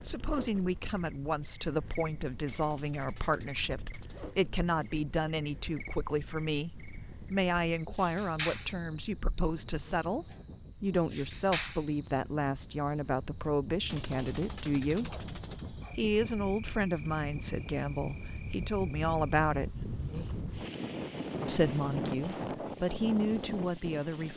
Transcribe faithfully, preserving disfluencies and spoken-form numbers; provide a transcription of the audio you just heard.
Supposing we come at once to the point of dissolving our partnership. It cannot be done any too quickly for me. May I inquire on what terms you propose to settle? You don't yourself believe that last yarn about the Prohibition candidate, do you?" "He is an old friend of mine," said Gamble. "He told me all about it," said Montague, but he knew to what the other referred.